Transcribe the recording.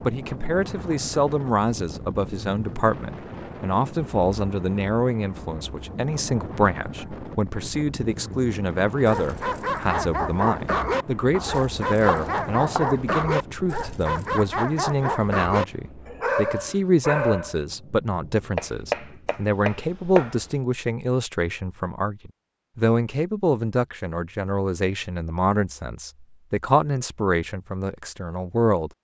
but he comparatively seldom rises above his own department, and often falls under the narrowing influence which any single branch, when pursued to the exclusion of every other, has over the mind. The great source of error, and also the beginning of truth to them, was reasoning from analogy. They could see resemblances, but not differences, and they were incapable of distinguishing illustration from argument. Though incapable of induction or generalization in the modern sense, they caught an inspiration from the external world,